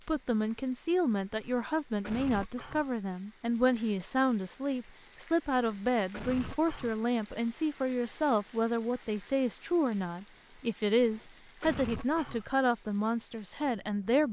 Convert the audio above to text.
Put them in concealment that your husband may not discover them, and when he is sound asleep, slip out of bed, bring forth your lamp, and see for yourself whether what they say is true or not. If it is, hesitate not to cut off the monster's head and thereby